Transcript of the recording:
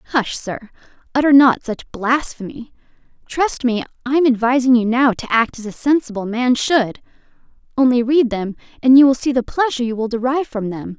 "Hush, sir. Utter not such blasphemy. Trust me, I am advising you now to act as a sensible man should. Only read them, and you will see the pleasure you will derive from them.